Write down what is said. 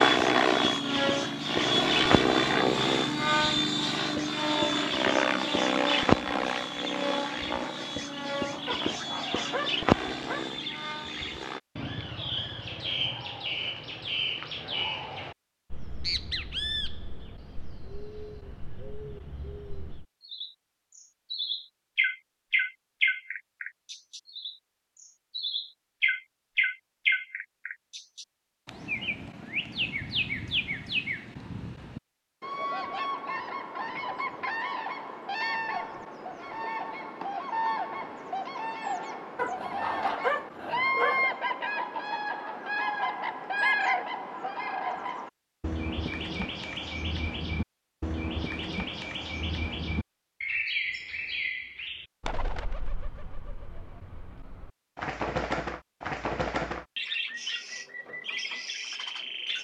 (no speech)